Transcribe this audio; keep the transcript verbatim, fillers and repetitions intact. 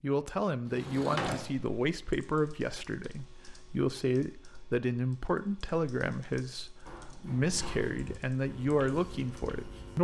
You will tell him that you want to see the waste paper of yesterday. You will say that an important telegram has miscarried and that you are looking for it.